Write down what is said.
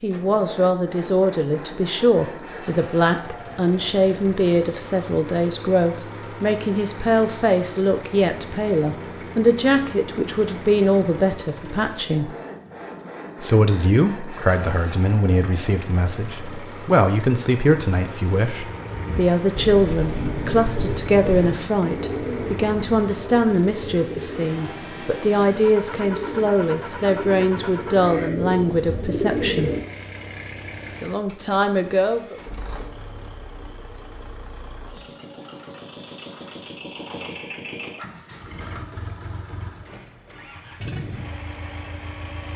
He was rather disorderly, to be sure, with a black, unshaven beard of several days' growth, making his pale face look yet paler, and a jacket which would have been all the better for patching. "So it is you?" cried the herdsman when he had received the message. "Well, you can sleep here tonight if you wish." The other children, clustered together in affright, began to understand the mystery of the scene, but the ideas came slowly, for their brains were dull and languid of perception. "It's a long time ago, but..."